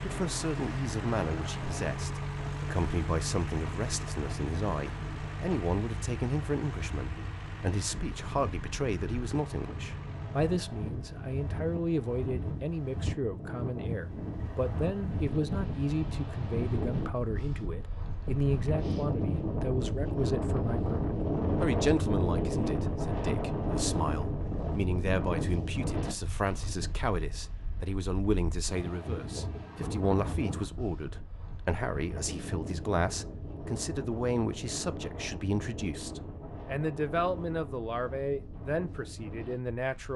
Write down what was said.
but for a certain ease of manner which he possessed, accompanied by something of restlessness in his eye, anyone would have taken him for an Englishman, and his speech hardly betrayed that he was not English. By this means, I entirely avoided any mixture of common air, but then it was not easy to convey the gunpowder into it in the exact quantity that was requisite for my purpose. Very gentlemanlike, isn't it? Said Dick, with a smile, meaning thereby to impute it to Sir Francis's cowardice that he was unwilling to say the reverse. 51 Lafitte was ordered, and Harry, as he filled his glass, considered the way in which his subject should be introduced. And the development of the larvae then proceeded in the natural